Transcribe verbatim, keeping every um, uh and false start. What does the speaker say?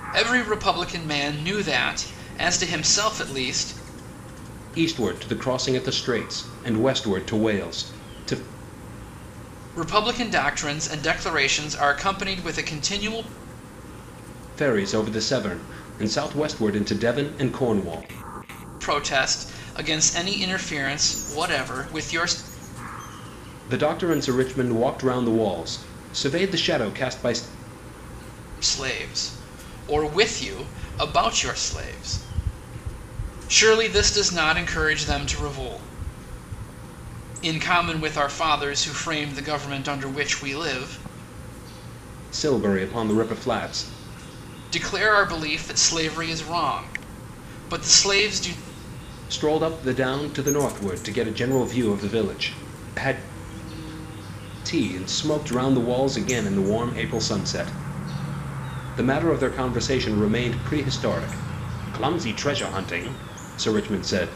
Every Republican man knew that, as to himself at least. Eastward to the crossing at the Straits, and westward to Wales, to... Republican doctrines and declarations are accompanied with a continual... ferries over the Severn, and southwestward into Devon and Cornwall. Protest against any interference, whatever, with your... The Doctor and Sir Richmond walked round the walls, surveyed the shadow cast by... slaves, or with you, about your slaves. Surely this does not encourage them to revolt. In common with our fathers who framed the government under which we live, Silbury upon the Ripper Flats, declare our belief that slavery is wrong, but the slaves do... Strolled up the down to the northward to get a general view of the village, had tea and smoked round the walls again in the warm April sunset. The matter of their conversation remained prehistoric. Clumsy treasure hunting, Sir Richmond said,